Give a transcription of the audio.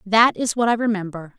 That is what I remember.